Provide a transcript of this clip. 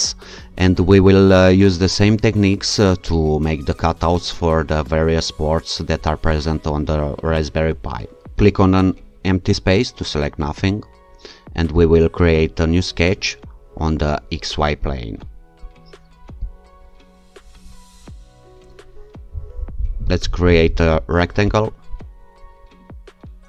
and we will use the same techniques to make the cutouts for the various ports that are present on the Raspberry Pi. Click on an empty space to select nothing, and we will create a new sketch on the XY plane. Let's create a rectangle